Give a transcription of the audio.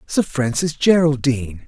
Sir Francis Geraldine.